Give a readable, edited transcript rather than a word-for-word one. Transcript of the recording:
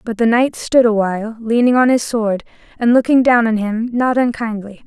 But the knight stood a while, leaning on his sword, and looking down on him not unkindly.